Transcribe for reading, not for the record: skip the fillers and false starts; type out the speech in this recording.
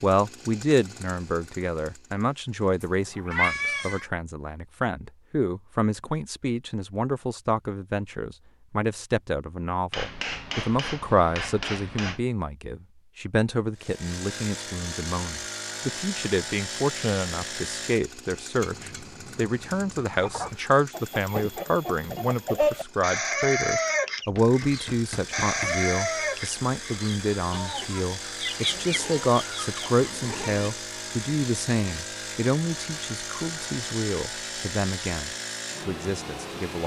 Well, we did Nuremberg together. I much enjoyed the racy remarks of our transatlantic friend, who, from his quaint speech and his wonderful stock of adventures, might have stepped out of a novel. With a muffled cry such as a human being might give, she bent over the kitten, licking its wounds and moaning. The fugitive being fortunate enough to escape their search, they returned to the house and charged the family with harboring one of the prescribed traitors. A woe be to such hot zeal, to smite the wounded on the heel. It's just they got such groats and tail to do the same. It only teaches cruelty's real to them again, to existence to give